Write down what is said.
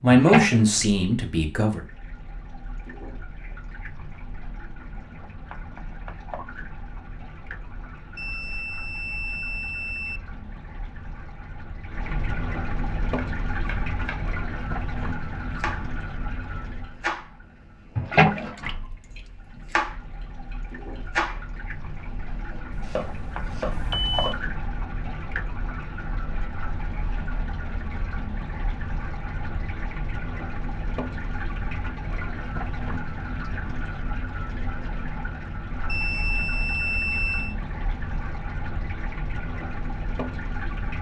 My motions seem to be governed.